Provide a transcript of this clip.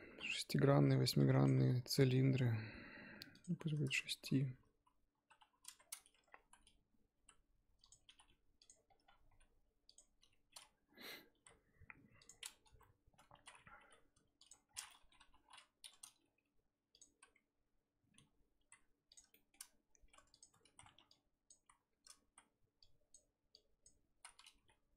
Шестигранные, восьмигранные цилиндры. Пусть будет 6.